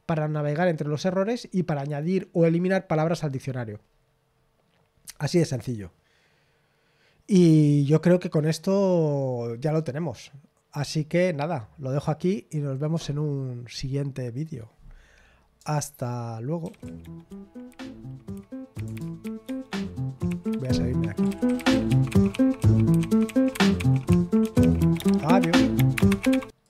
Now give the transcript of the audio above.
para navegar entre los errores y para añadir o eliminar palabras al diccionario. Así de sencillo. Y yo creo que con esto ya lo tenemos. Así que nada, lo dejo aquí y nos vemos en un siguiente vídeo. Hasta luego. Voy a salirme de aquí. Adiós.